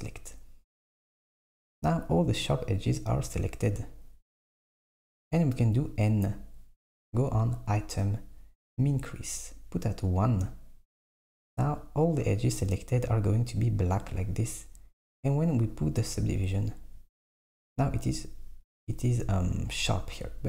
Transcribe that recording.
Clicked. Now all the sharp edges are selected. And we can do N. Go on Item, Min Crease, put at 1. Now all the edges selected are going to be black like this. And when we put the subdivision, now it is sharp here.